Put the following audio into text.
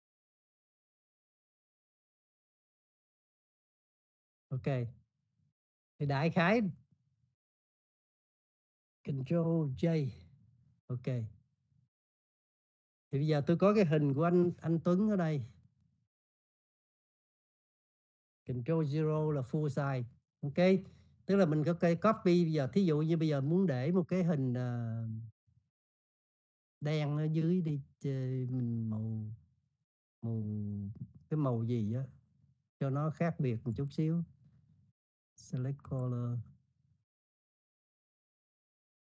OK, thì đại khái Control J. OK. Thì bây giờ tôi có cái hình của anh Tuấn ở đây. Control 0 là full size. OK. Tức là mình có cái copy bây giờ, thí dụ như bây giờ muốn để một cái hình đen ở dưới đi, mình màu gì á cho nó khác biệt một chút xíu. Select color.